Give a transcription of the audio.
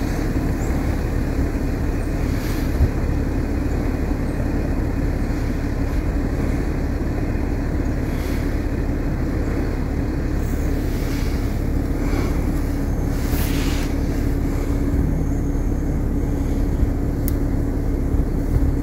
(no speech)